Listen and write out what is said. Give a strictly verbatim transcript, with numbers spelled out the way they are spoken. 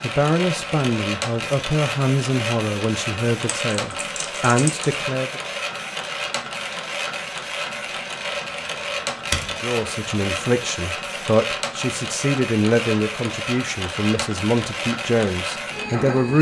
The Baroness Brandon held up her hands in horror when she heard the tale, and declared "You're such an infliction," but she succeeded in levying a contribution from Missus Montacute Jones, and there were